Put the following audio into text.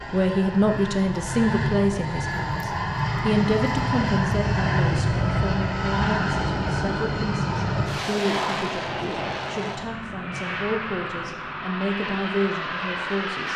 where he had not retained a single place in his house, he endeavoured to compensate that loss by forming alliances with several princes who, if he should attack France on all quarters and make a diversion of her forces